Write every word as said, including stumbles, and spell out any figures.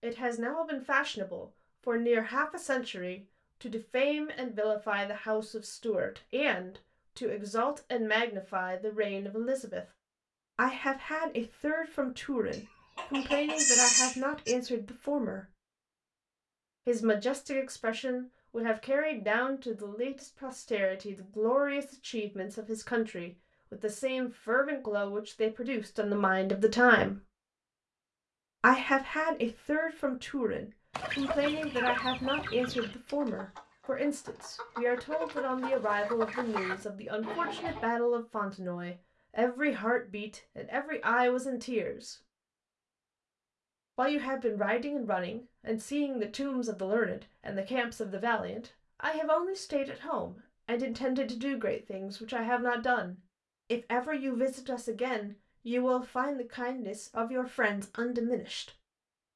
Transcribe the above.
it has now been fashionable for near half a century to defame and vilify the House of Stuart, and to exalt and magnify the reign of Elizabeth. I have had a third from Turin, complaining that I have not answered the former. His majestic expression would have carried down to the latest posterity the glorious achievements of his country, with the same fervent glow which they produced on the mind of the time. I have had a third from Turin, complaining that I have not answered the former. For instance, we are told that on the arrival of the news of the unfortunate battle of Fontenoy, every heart beat and every eye was in tears. While you have been riding and running, and seeing the tombs of the learned and the camps of the valiant, I have only stayed at home, and intended to do great things which I have not done. If ever you visit us again, you will find the kindness of your friends undiminished.